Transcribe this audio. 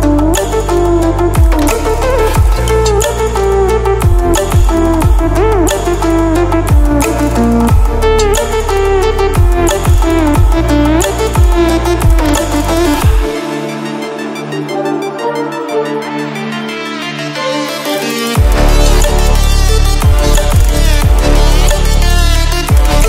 (no speech)